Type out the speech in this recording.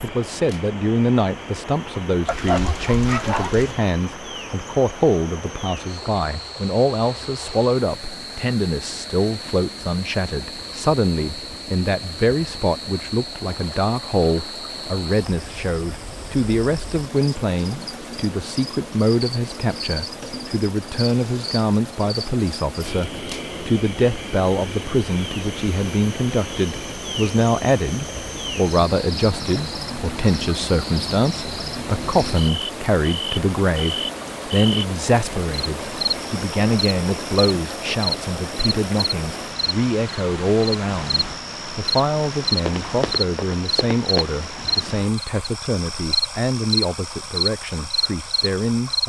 It was said that during the night the stumps of those trees changed into great hands and caught hold of the passers-by. When all else is swallowed up, tenderness still floats unshattered. Suddenly, in that very spot which looked like a dark hole, a redness showed. To the arrest of Gwynplaine, to the secret mode of his capture, to the return of his garments by the police officer, to the death bell of the prison to which he had been conducted, was now added, or rather adjusted, portentous circumstance, a coffin carried to the grave. Then, exasperated, he began again with blows, shouts, and repeated knockings, re-echoed all around. The files of men crossed over in the same order, the same taciturnity, and in the opposite direction, creased therein